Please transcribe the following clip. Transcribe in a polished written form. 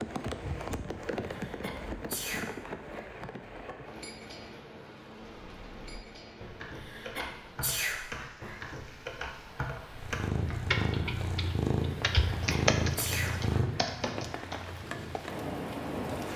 (no speech)